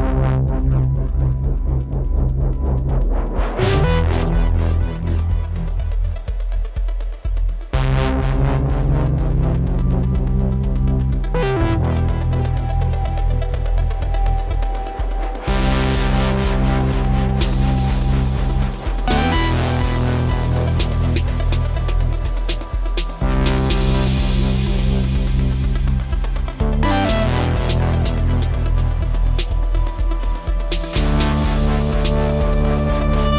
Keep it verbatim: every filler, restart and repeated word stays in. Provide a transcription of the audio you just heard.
(no speech)